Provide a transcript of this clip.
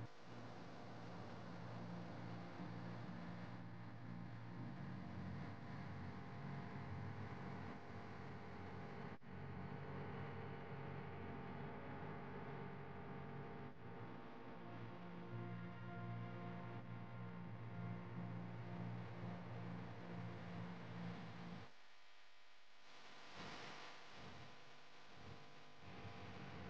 (no speech)